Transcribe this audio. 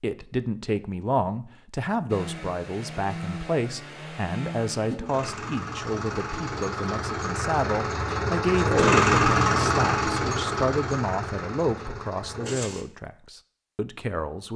It didn't take me long to have those bridles back in place, and as I tossed each over the peak of the Mexican saddle, I gave them slaps which started them off at a lope across the railroad tracks. Good carols